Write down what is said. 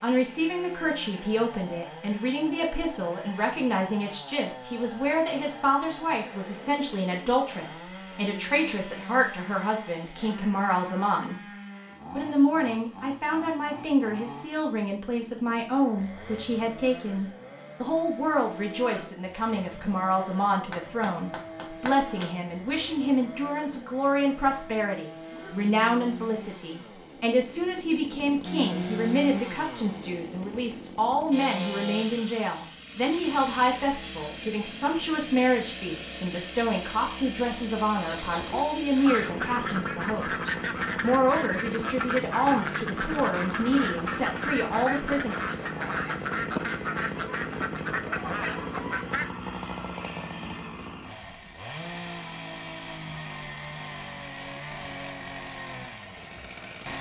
On receiving the kerchief he opened it and, reading the epistle and recognizing its gist, he was ware that his father's wife was essentially an adulteress and a traitress at heart to her husband, King Kamar al Zaman. But in the morning I found on my finger his seal ring in place of my own, which he had taken. The whole world rejoiced in the coming of Kamar al Zaman to the throne, blessing him and wishing him endurance of glory and prosperity, renown and felicity. And as soon as he became king, he remitted the customs dues and released all men who remained in jail. Then he held high festival, giving sumptuous marriage feasts and bestowing costly dresses of honor upon all the emirs and captains of the host. Moreover, he distributed alms to the poor and needy and set free all the prisoners.